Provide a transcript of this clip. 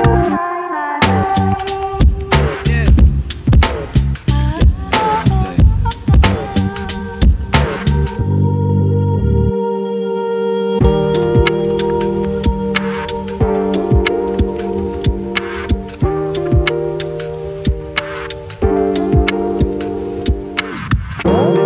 (no speech)